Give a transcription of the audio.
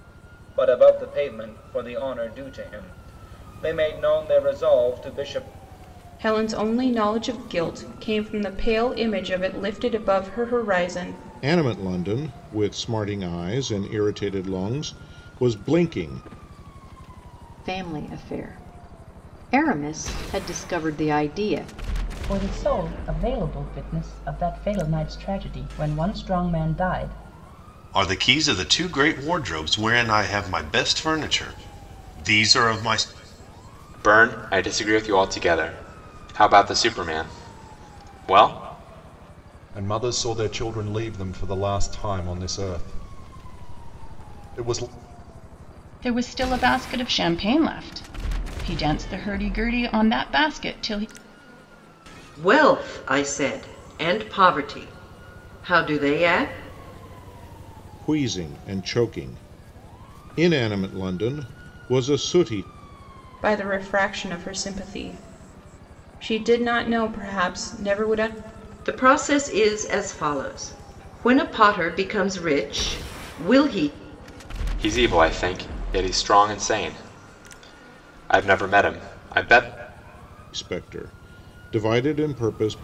but above the pavement for the honor due to him. They made known their resolve to Bishop. Helen's only knowledge of guilt came from the pale image of it lifted above her horizon. Animate London, with smarting eyes and irritated lungs, was blinking. Family affair. Aramis had discovered the idea. For the sole available witness of that fatal night's tragedy when one strong man died are the keys of the 2 great wardrobes wherein I have my best furniture. These are of my... Byrne, I disagree with you altogether. How about the Superman? Well? And mothers saw their children leave them for the last time on this earth. There was still a basket of champagne left. He danced the hurdy-gurdy on that basket till he... Wealth, I said, and poverty. How do they add? Wheezing and choking. Inanimate London was a sooty... By the refraction of her sympathy. She did not know, perhaps, never would have... The process is as follows. When a potter becomes rich, will he... He's evil, I think, yet he's strong and sane. I've never met him. I bet... Spectre, divided in purpose